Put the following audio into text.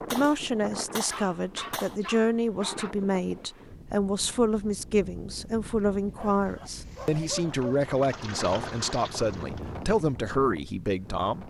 The Marchioness discovered that the journey was to be made and was full of misgivings and full of inquiries. Then he seemed to recollect himself and stopped suddenly. "Tell them to hurry," he begged Tom.